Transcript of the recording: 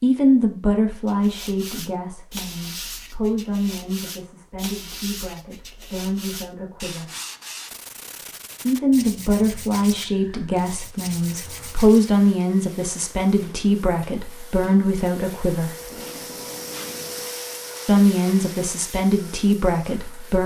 Even the butterfly-shaped gas flame posed on the ends of the suspended key bracket burned without a quiver. Even the butterfly-shaped gas flames posed on the ends of the suspended T-bracket burned without a quiver. On the ends of the suspended T-bracket